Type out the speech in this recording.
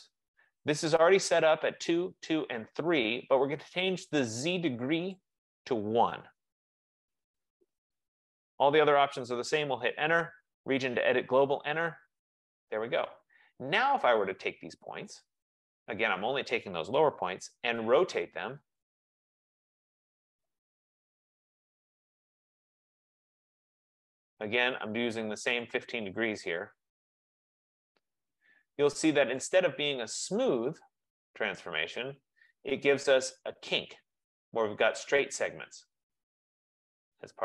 This is already set up at 2, 2, and 3, but we're going to change the z degree to 1. All the other options are the same. We'll hit enter, region to edit global, enter. There we go. Now, if I were to take these points, again, I'm only taking those lower points, and rotate them, again, I'm using the same 15 degrees here. You'll see that instead of being a smooth transformation, it gives us a kink where we've got straight segments.